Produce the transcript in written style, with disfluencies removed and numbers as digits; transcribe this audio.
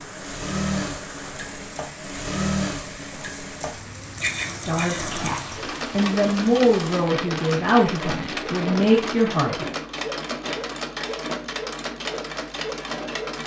Starved cat, and the more rolls you gave out of them would make your heart ache.